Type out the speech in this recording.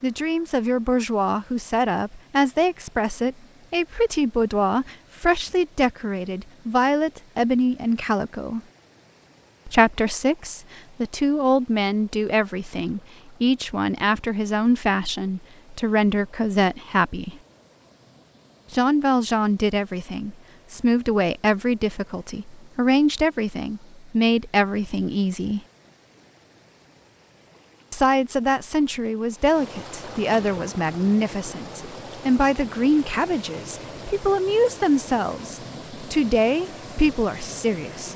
the dreams of your bourgeois who set up, as they express it, a pretty boudoir freshly decorated, violet, ebony, and calico. Chapter 6. The two old men do everything, each one after his own fashion, to render Cosette happy. Jean Valjean did everything, smoothed away every difficulty, arranged everything, made everything easy. Science of that century was delicate, the other was magnificent, and by the green cabbages, people amused themselves. Today, people are serious,